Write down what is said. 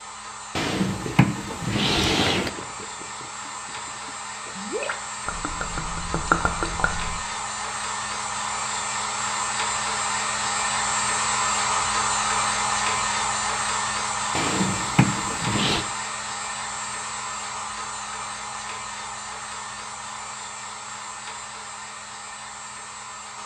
(no speech)